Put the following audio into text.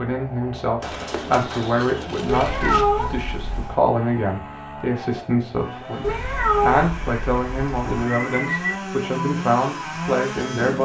within himself as to whether it would not be judicious to call in again the assistance of Flint, and by telling him of the new evidence which had been found, like in their